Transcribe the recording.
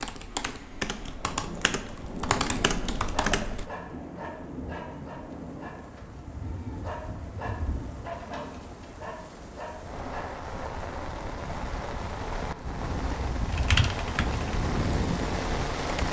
(no speech)